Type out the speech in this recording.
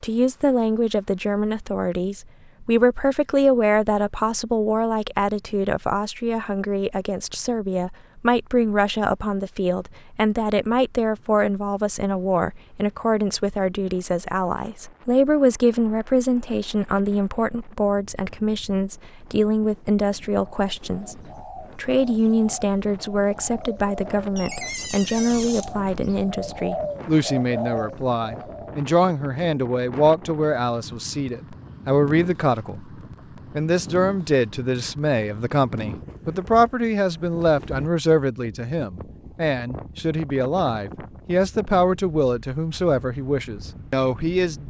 To use the language of the German authorities, "We were perfectly aware that a possible warlike attitude of Austria-Hungary against Serbia might bring Russia upon the field, and that it might therefore involve us in a war, in accordance with our duties as allies." Labor was given representation on the important boards and commissions dealing with industrial questions. Trade union standards were accepted by the government and generally applied in industry. Lucy made no reply, and drawing her hand away, walked to where Alice was seated. "I will read the codicil." And this Durham did, to the dismay of the company. "But the property has been left unreservedly to him, and, should he be alive, he has the power to will it to whomsoever he wishes." "No, he is